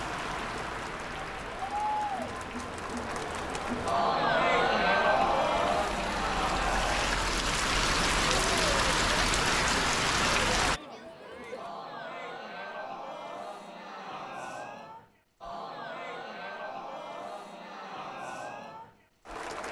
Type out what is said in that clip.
(no speech)